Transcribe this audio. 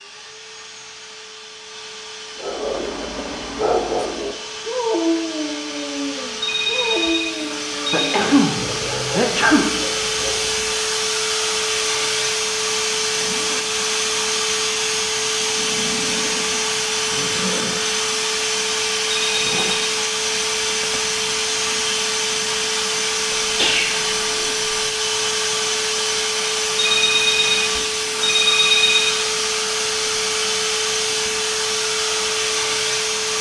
(no speech)